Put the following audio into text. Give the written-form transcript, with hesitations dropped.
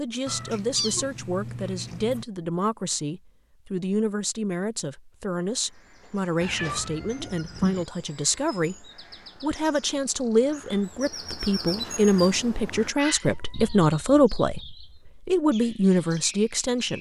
The gist of this research work that is dead to the democracy through the university merits of thoroughness, moderation of statement, and final touch of discovery would have a chance to live and grip the people in a motion picture transcript, if not a photoplay. It would be university extension.